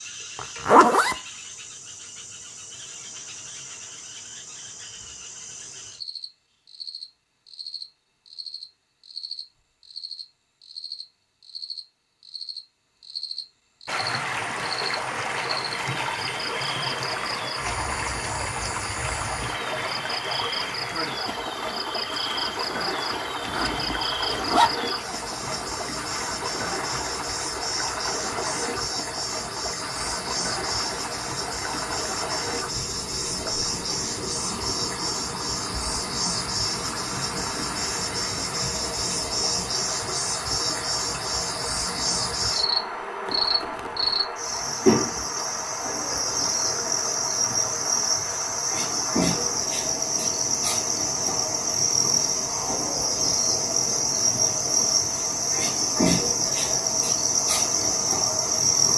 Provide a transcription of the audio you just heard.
(no speech)